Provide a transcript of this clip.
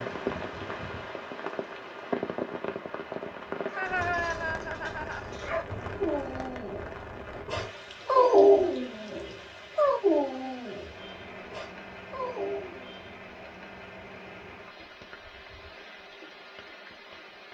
(no speech)